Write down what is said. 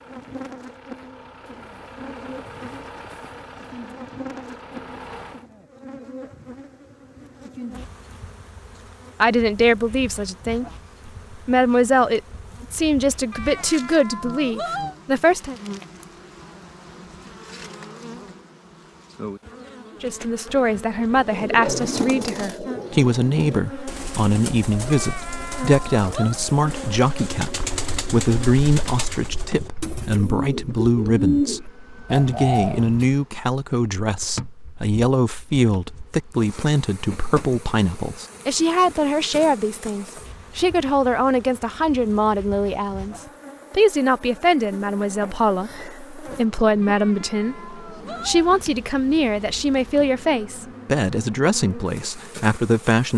I didn't dare believe such a thing. Mademoiselle, it seemed just a bit too good to believe. The first time. So, just in the stories that her mother had asked us to read to her. He was a neighbor on an evening visit, decked out in a smart jockey cap with a green ostrich tip and bright blue ribbons, and gay in a new calico dress, a yellow field thickly planted to purple pineapples. If she had but her share of these things, she could hold her own against 100 Maud and Lily Allens. Please do not be offended, Mademoiselle Paula, implored Madame Boutin. She wants you to come near that she may feel your face. Bed as a dressing place after the fashion